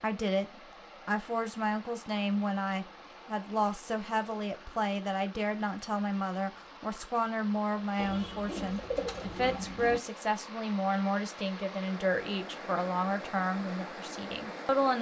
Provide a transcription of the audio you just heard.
I did it. I forged my uncle's name when I had lost so heavily at play that I dared not tell my mother, or squander more of my own fortune. The fits grow successively more and more distinctive and endure each for a longer term than the preceding. Total